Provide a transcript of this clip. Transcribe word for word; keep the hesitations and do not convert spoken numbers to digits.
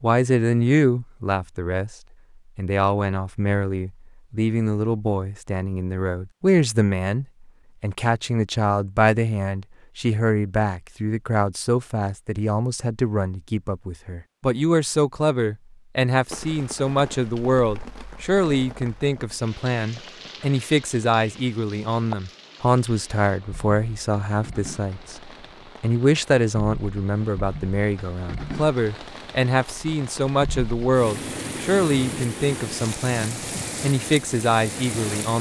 "Wiser than you," laughed the rest, and they all went off merrily, leaving the little boy standing in the road. "Where's the man?" And catching the child by the hand, she hurried back through the crowd so fast that he almost had to run to keep up with her. "But you are so clever, and have seen so much of the world. Surely you can think of some plan." And he fixed his eyes eagerly on them. Hans was tired before he saw half the sights, and he wished that his aunt would remember about the merry-go-round. "Clever, and have seen so much of the world. Surely you can think of some plan." And he fixed his eyes eagerly on them.